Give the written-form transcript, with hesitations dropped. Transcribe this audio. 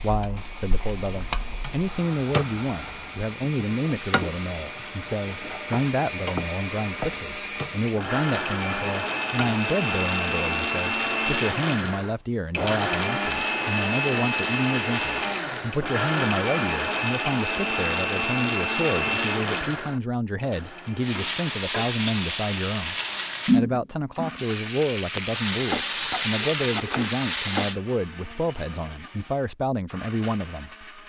"Why," said the poor brother, "anything in the world you want, you have only to name it to the little mill, and say, 'Grind that, little mill, and grind quickly,' and it will grind that thing until, when I am dead, Billy, my boy," he said, "put your hand in my left ear and draw out the napkin, and you'll never want for eating or drinking; and put your hand in my right ear, and you'll find a stick there that will turn into a sword if you wave it 3 times round your head, and give you the strength of 1,000 men beside your own." At about 10 o'clock there was a roar like a dozen bulls, and the brother of the 2 giants came out of the wood with 12 heads on him, and fire spouting from every one of them.